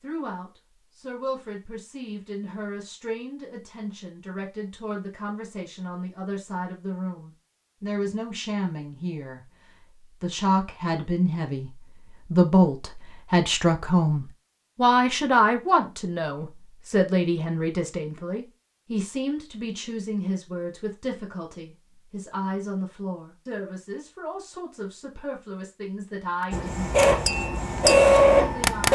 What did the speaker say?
Throughout, Sir Wilfrid perceived in her a strained attention directed toward the conversation on the other side of the room. There was no shamming here. The shock had been heavy. The bolt had struck home. "Why should I want to know?" said Lady Henry disdainfully. He seemed to be choosing his words with difficulty, his eyes on the floor. "Services for all sorts of superfluous things that I didn't."